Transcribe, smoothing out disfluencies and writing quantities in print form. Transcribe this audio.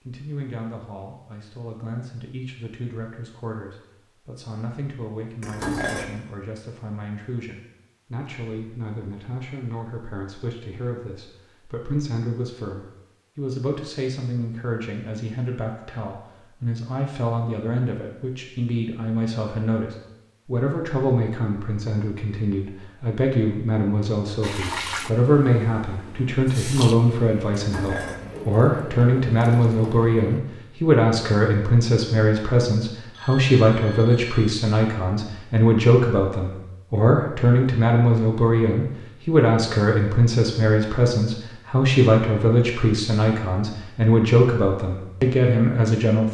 Continuing down the hall, I stole a glance into each of the 2 directors' quarters, but saw nothing to awaken my suspicion or justify my intrusion. Naturally, neither Natasha nor her parents wished to hear of this, but Prince Andrew was firm. He was about to say something encouraging as he handed back the towel, and his eye fell on the other end of it, which, indeed, I myself had noticed. "Whatever trouble may come," Prince Andrew continued, "I beg you, Mademoiselle Sophie, whatever may happen, to turn to him alone for advice and help." Or, turning to Mademoiselle Bourienne, he would ask her, in Princess Mary's presence, how she liked our village priests and icons, and would joke about them. Or, turning to Mademoiselle Bourienne, he would ask her, in Princess Mary's presence, how she liked our village priests and icons, and would joke about them. To get him, as a general